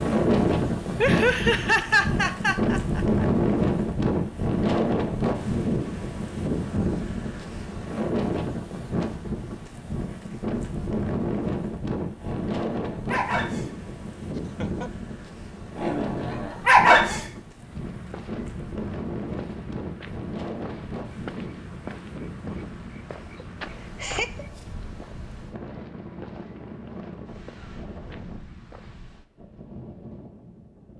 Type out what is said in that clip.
(no speech)